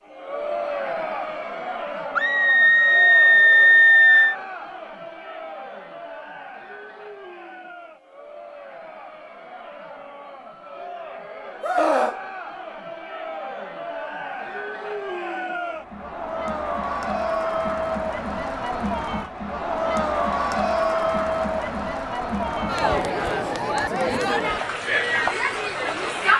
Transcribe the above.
(no speech)